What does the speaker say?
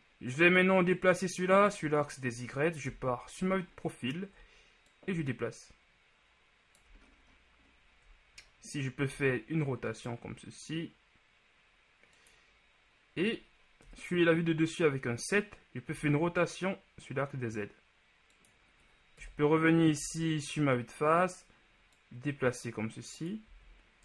Je vais maintenant déplacer celui-là sur l'axe des Y. Je pars sur ma vue de profil et je déplace. Si je peux faire une rotation comme ceci. Et sur la vue de dessus avec un 7, je peux faire une rotation sur l'axe des Z. Je peux revenir ici sur ma vue de face, déplacer comme ceci.